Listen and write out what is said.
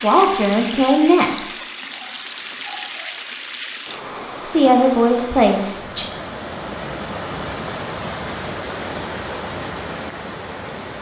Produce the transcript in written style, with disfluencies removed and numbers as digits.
Walter came next. The other boys placed.